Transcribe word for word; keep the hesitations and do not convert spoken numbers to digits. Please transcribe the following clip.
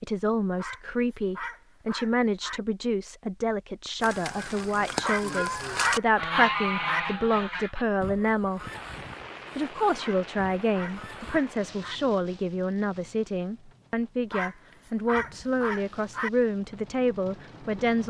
It is almost creepy, and she managed to produce a delicate shudder of her white shoulders without cracking the Blanc de Pearl enamel. But of course you will try again. The princess will surely give you another sitting. And figure, and walked slowly across the room to the table where Denzel